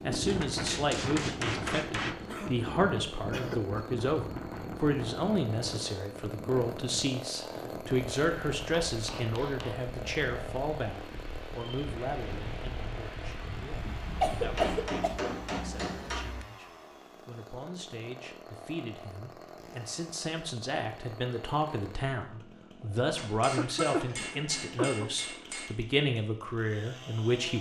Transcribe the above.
As soon as a slight movement is effected, the hardest part of the work is over, for it is only necessary for the girl to cease to exert her stresses in order to have the chair fall back or move laterally in the direction. That was the challenge. When upon the stage, defeated him, and since Samson's act had been the talk of the town, thus brought himself into instant notice, the beginning of a career in which he